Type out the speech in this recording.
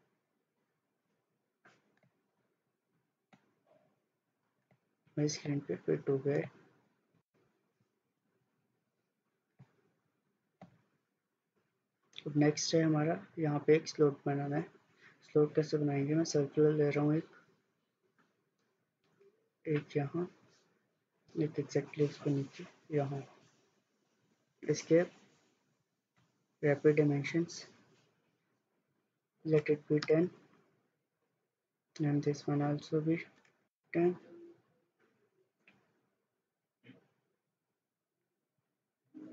मेरी स्क्रीन पे फिट हो गए। अब नेक्स्ट है हमारा यहाँ पे एक स्लॉट बनाना है। स्लॉट कैसे बनाएंगे, मैं सर्कुलर ले रहा हूँ एक यहाँ, एक एग्जैक्टली उसको नीचे यहाँ। इसके rapid dimensions let it be 10 and this one also be 10.